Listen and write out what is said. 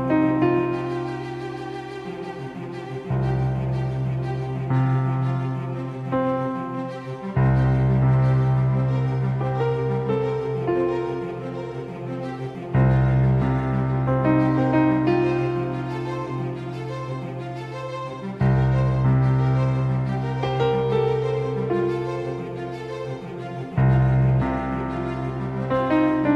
(no speech)